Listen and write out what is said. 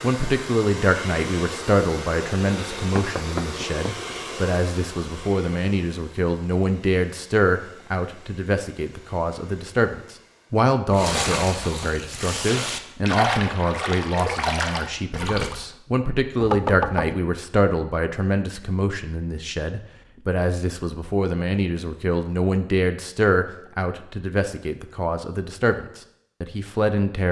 One particularly dark night, we were startled by a tremendous commotion in the shed, but as this was before the man-eaters were killed, no one dared stir out to investigate the cause of the disturbance. Wild dogs are also very destructive, and often cause great losses among our sheep and goats. One particularly dark night, we were startled by a tremendous commotion in this shed, but as this was before the man-eaters were killed, no one dared stir out to investigate the cause of the disturbance. That he fled in terror.